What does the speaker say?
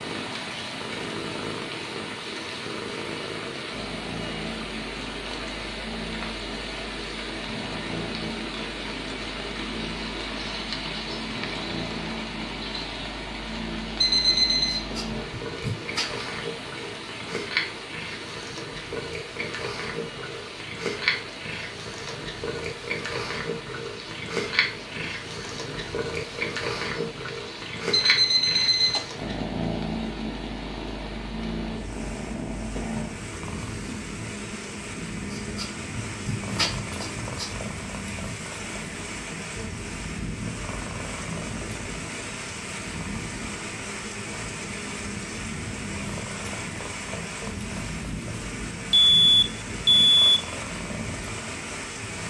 (no speech)